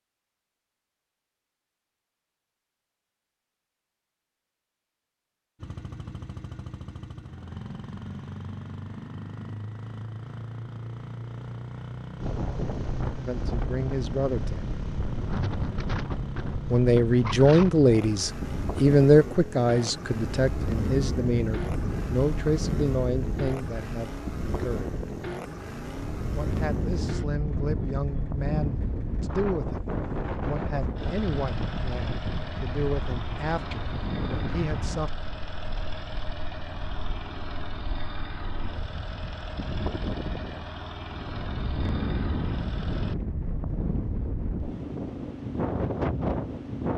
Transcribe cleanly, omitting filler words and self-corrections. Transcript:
To bring his brother to him. When they rejoined the ladies, even their quick eyes could detect in his demeanor no trace of the annoying thing that had occurred. What had this slim, glib young man to do with it? What had any white man to do with him after what he had suffered?